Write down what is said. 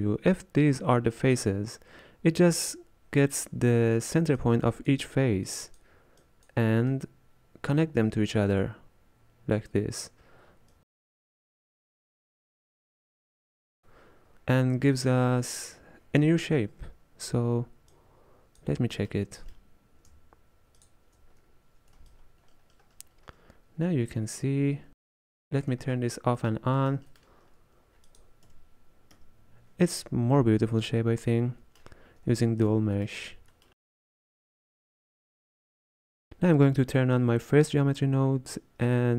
If these are the faces, it just gets the center point of each face and connect them to each other like this, and gives us a new shape. So let me check it. Now you can see, let me turn this off and on. It's more beautiful shape, I think, using dual mesh. Now I'm going to turn on my first geometry nodes and